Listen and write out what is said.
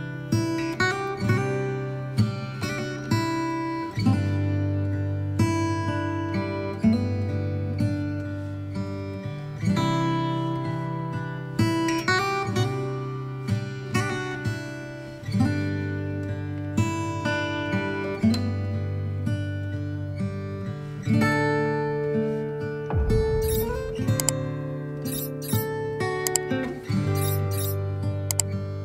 (no speech)